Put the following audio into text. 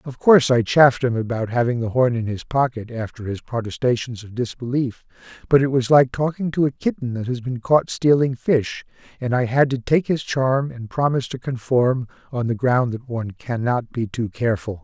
Of course I chaffed him about having the horn in his pocket after his protestations of disbelief, but it was like talking to a kitten that has been caught stealing fish, and I had to take his charm and promise to conform on the ground that one cannot be too careful.